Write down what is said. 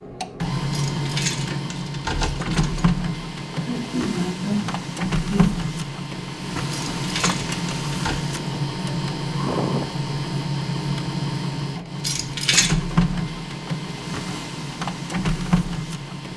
(no speech)